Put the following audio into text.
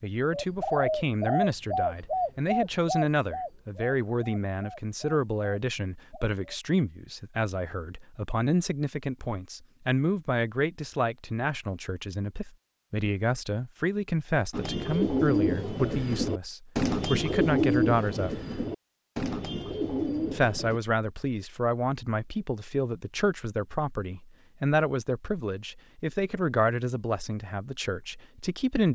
A year or two before I came their minister died, and they had chosen another, a very worthy man of considerable erudition, but of extreme views, as I heard, upon insignificant points, and moved by a great dislike to national churches and episcopal. Lady Augusta freely confessed that to come earlier would be useless, for she could not get her daughters up. I was rather pleased, for I wanted my people to feel that the church was their property, and that it was their privilege, if they could regard it as a blessing to have the church, to keep it in